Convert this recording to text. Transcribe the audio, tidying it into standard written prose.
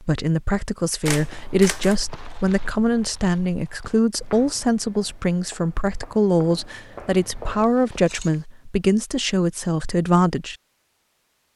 But in the practical sphere, it is just when the common understanding excludes all sensible springs from practical laws that its power of judgment begins to show itself to advantage.